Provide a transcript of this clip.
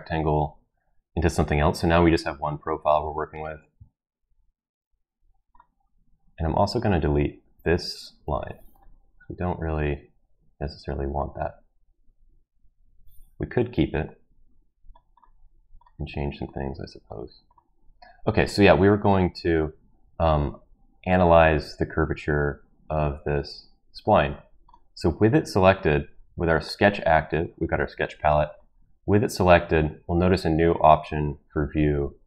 rectangle into something else. So now we just have one profile we're working with. And I'm also going to delete this line. We don't really necessarily want that. We could keep it and change some things, I suppose. Okay, so yeah, we were going to analyze the curvature of this spline. So with it selected, with our sketch active, we've got our sketch palette. With it selected, we'll notice a new option for view